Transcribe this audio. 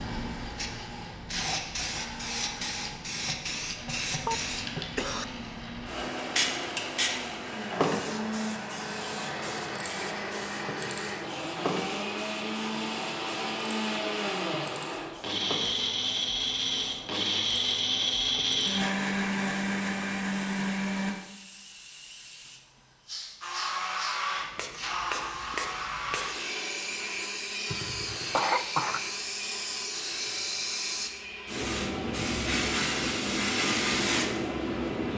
(no speech)